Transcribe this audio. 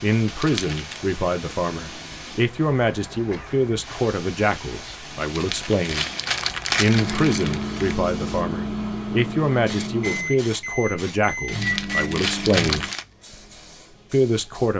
"In prison," replied the farmer. "If your majesty will clear this court of the jackals, I will explain." "In prison," replied the farmer. "If your majesty will clear this court of the jackals, I will explain." "Clear this court of